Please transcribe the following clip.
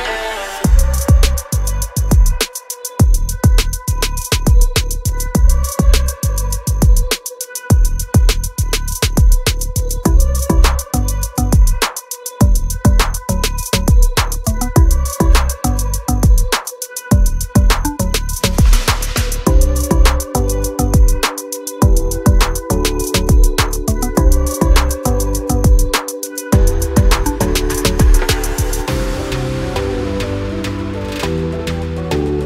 (no speech)